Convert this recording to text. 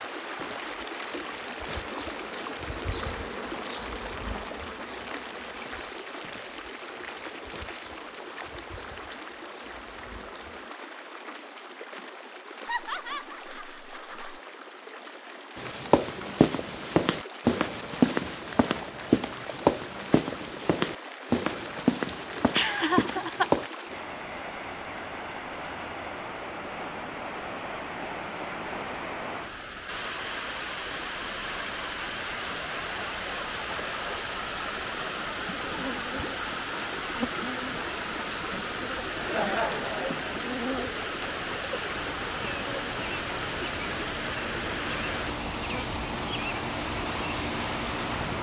(no speech)